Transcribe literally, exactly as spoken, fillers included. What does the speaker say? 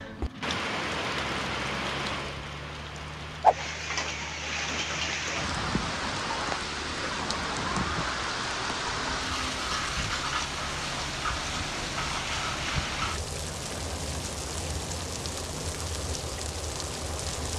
(no speech)